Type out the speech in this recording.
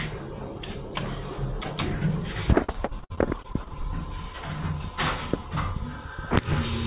(no speech)